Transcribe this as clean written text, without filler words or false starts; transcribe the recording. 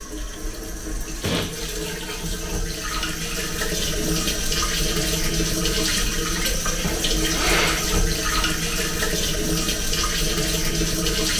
(no speech)